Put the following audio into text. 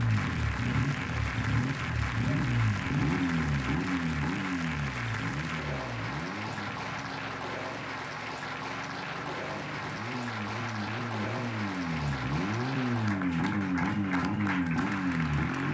(no speech)